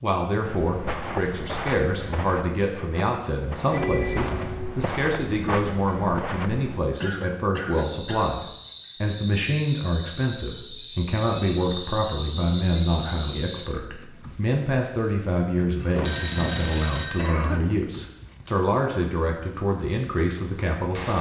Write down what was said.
While therefore bricks are scarce and hard to get from the outset in some places, the scarcity grows more marked in many places at first well supplied. As the machines are expensive and cannot be worked properly by men not highly expert, men past 35 years of age have not been allowed to learn their use, are largely directed toward the increase of the capital size.